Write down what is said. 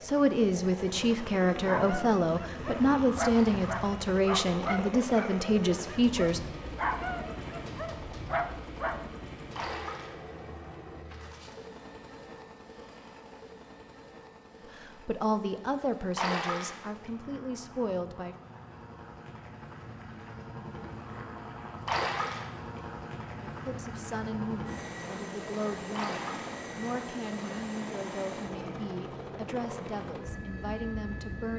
So it is with the chief character Othello, but notwithstanding its alteration and the disadvantageous features, but all the other personages are completely spoiled by clips of sun and moon over the globe window, nor can he, usually though he may be, address devils, inviting them to burn